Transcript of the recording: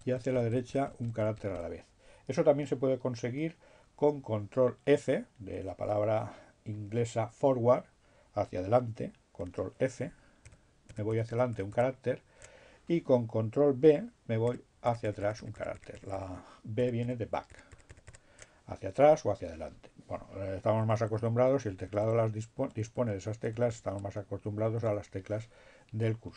y hacia la derecha un carácter a la vez. Eso también se puede conseguir con control F de la palabra inglesa forward, hacia adelante, control F, me voy hacia adelante un carácter, y con control B me voy hacia atrás un carácter. La B viene de back, hacia atrás o hacia adelante. Bueno, estamos más acostumbrados, si el teclado las dispone de esas teclas, estamos más acostumbrados a las teclas del cursor.